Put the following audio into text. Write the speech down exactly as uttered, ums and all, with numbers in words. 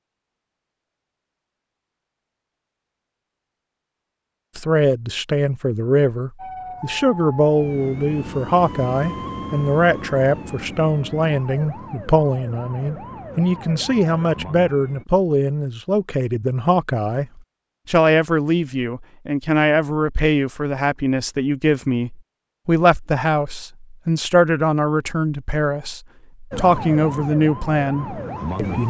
Thread to stand for the river. The sugar bowl will do for Hawkeye, and the rat trap for Stone's Landing, Napoleon I mean. And you can see how much better Napoleon is located than Hawkeye. Shall I ever leave you, and can I ever repay you for the happiness that you give me? We left the house and started on our return to Paris, talking over the new plan.